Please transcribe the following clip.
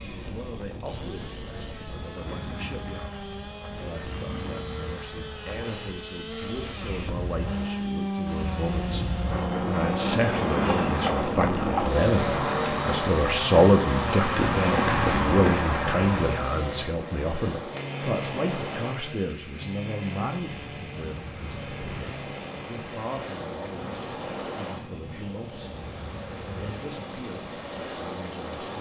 They also the Michael Shipyard. Because that actually Anna has lived till my wife as she lived to those moments. It's actually a moment that's thankful for anything. It's for her solid and dirty work and willing, kindly hands helped me up in it. But Michael Carstairs was never married where I visited with her father and mother, even for a few months. When he disappeared,